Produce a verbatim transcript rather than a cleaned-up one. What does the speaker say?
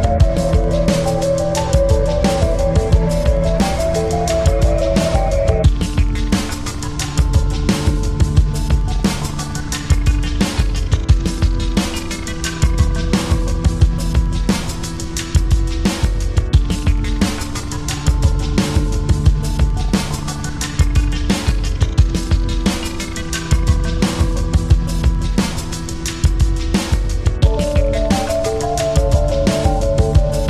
(no speech)